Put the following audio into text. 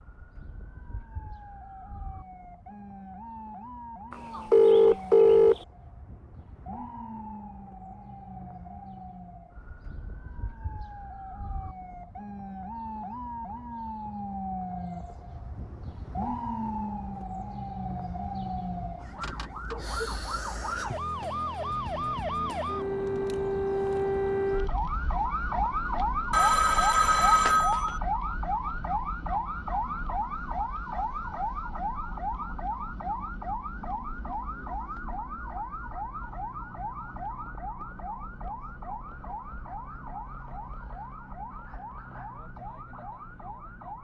(no speech)